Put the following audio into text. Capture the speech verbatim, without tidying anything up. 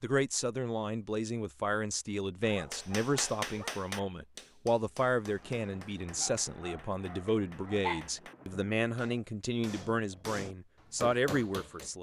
The Great Southern Line, blazing with fire and steel, advanced, never stopping for a moment, while the fire of their cannon beat incessantly upon the devoted brigades. The man-hunting, continuing to burn his brain, sought everywhere for slaves.